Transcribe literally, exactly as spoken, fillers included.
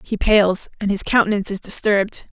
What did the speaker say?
He pales, and his countenance is disturbed.